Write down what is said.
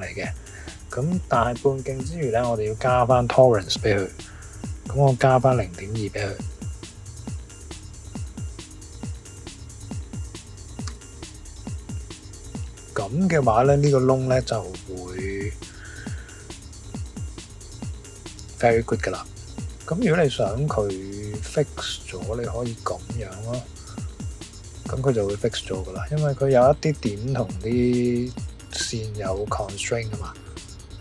嚟嘅。咁但係半徑之餘咧，我哋要加翻 tolerance 俾佢。咁我加翻 0.2 俾佢。咁嘅話咧，呢個窿咧就會 very good 噶啦。咁如果你想佢 fix 咗，你可以咁樣咯。咁佢就會 fix 咗噶啦，因為佢有一啲點同啲線有 constraint 噶嘛。